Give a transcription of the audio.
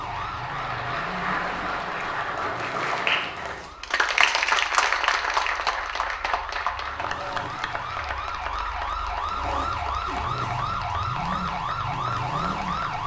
(no speech)